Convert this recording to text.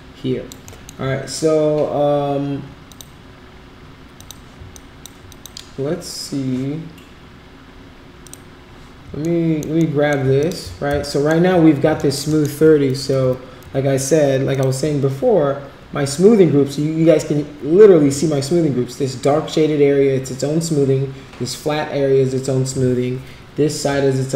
here. All right, so let's see. Let me grab this, right? So right now we've got this smooth 30. So like I said, like I was saying before, my smoothing groups, you guys can literally see my smoothing groups. This dark shaded area, it's its own smoothing. This flat area is its own smoothing. This side is its